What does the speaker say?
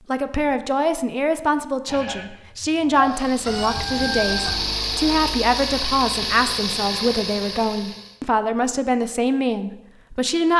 Like a pair of joyous and irresponsible children, she and John Tennyson walked through the days, too happy ever to pause and ask themselves whither they were going. Father must have been the same man, but she did not